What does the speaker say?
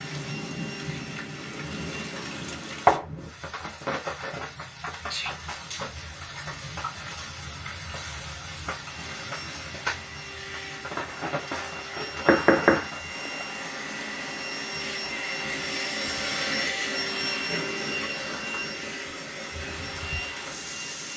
(no speech)